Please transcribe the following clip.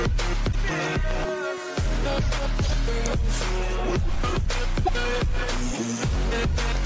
(no speech)